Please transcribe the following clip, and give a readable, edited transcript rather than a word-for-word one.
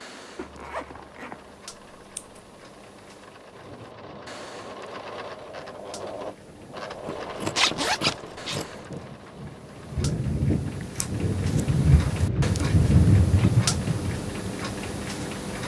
(no speech)